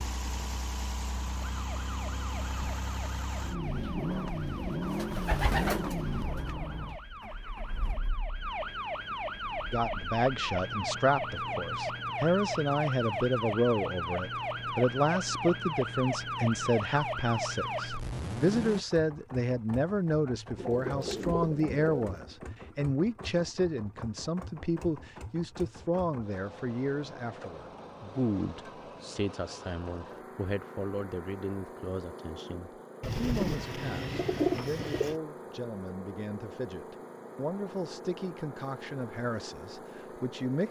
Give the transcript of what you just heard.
Got the bag shut and strapped, of course. Harris and I had a bit of a row over it, but at last split the difference and said 6:30. Visitors said they had never noticed before how strong the air was, and weak-chested and consumptive people used to throng there for years afterward. Good, said Simon, who had followed the reading with close attention. A few moments passed, and then the old gentleman began to fidget. Wonderful sticky concoction of Harris's, which you mix